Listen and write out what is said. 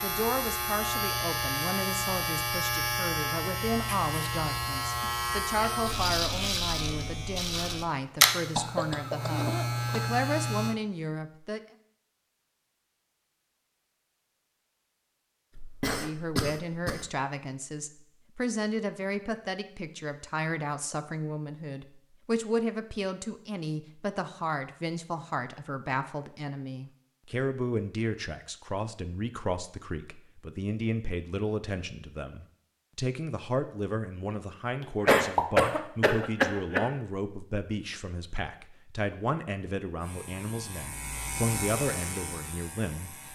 The door was partially open. One of the soldiers pushed it further, but within all was darkness, the charcoal fire only lighting with a dim red light the furthest corner of the hut. The cleverest woman in Europe, her wit and her extravagances, presented a very pathetic picture of tired-out, suffering womanhood, which would have appealed to any but the hard, vengeful heart of her baffled enemy. Caribou and deer tracks crossed and recrossed the creek, but the Indian paid little attention to them. Taking the heart, liver, and one of the hindquarters of a buck, Mukoki drew a long rope of babiche from his pack, tied one end of it around the animal's neck, flung the other end over a near limb,